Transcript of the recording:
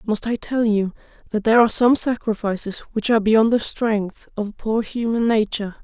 must I tell you that there are some sacrifices which are beyond the strength of poor human nature?